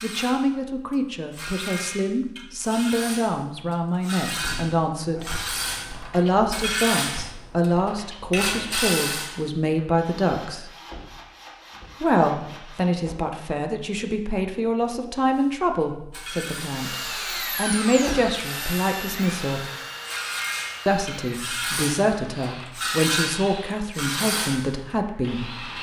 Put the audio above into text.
The charming little creature put her slim, sunburned arms round my neck and answered, "A last advance, a last cautious pause was made by the ducks." "Well, then it is but fair that you should be paid for your loss of time and trouble," said the Count, and he made a gesture of polite dismissal. Audacity deserted her when she saw Catherine's husband that had been,